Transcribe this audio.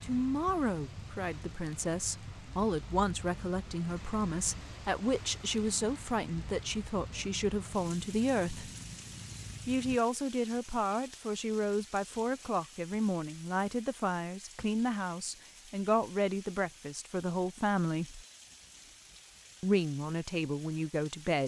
"Tomorrow!" cried the princess, all at once recollecting her promise, at which she was so frightened that she thought she should have fallen to the earth. Beauty also did her part, for she rose by 4 o'clock every morning, lighted the fires, cleaned the house, and got ready the breakfast for the whole family. "Ring on a table when you go to bed,"